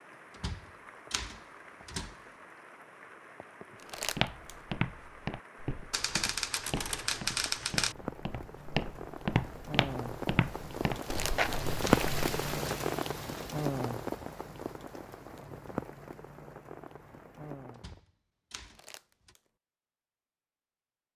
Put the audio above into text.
(no speech)